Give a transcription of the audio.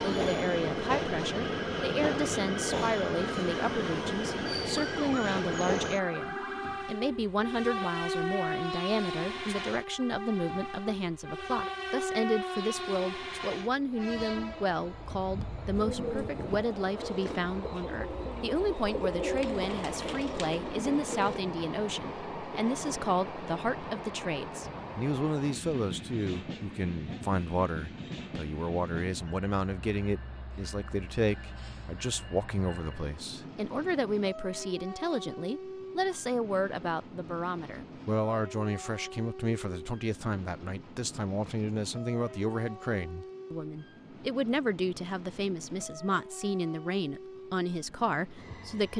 over the area of high pressure, the air descends spirally from the upper regions, circling around a large area. It may be 100 miles or more in diameter in the direction of the movement of the hands of a clock. Thus ended for this world what one who knew them well called the most perfect wedded life to be found on Earth. The only point where the trade wind has free play is in the South Indian Ocean, and this is called the heart of the trades. And he was one of these fellows, too, who can find water, tell you where water is and what amount of getting it is likely to take by just walking over the place. In order that we may proceed intelligently, let us say a word about the barometer. Well, our Johnny Fresh came up to me for the 20th time that night, this time wanting to know something about the overhead crane. Woman. It would never do to have the famous Mrs. Mott seen in the rain on his car, so the